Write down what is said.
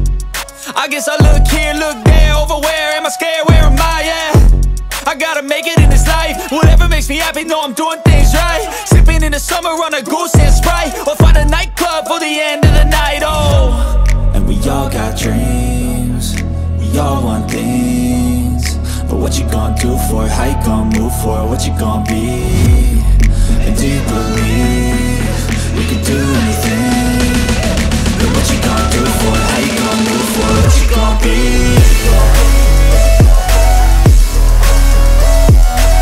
I guess I look here, look there, over where am I scared, where am I at? I gotta make it in this life, whatever makes me happy, know I'm doing things right. Sipping in the summer on a Goose and Sprite, or find a nightclub for the end of the night, oh. And we all got dreams, we all want things, but what you gonna do for it, how you gonna move for it, what you gonna be? And do you believe we can do anything? But what you gonna do for it, how you gonna move for it, what you gonna be?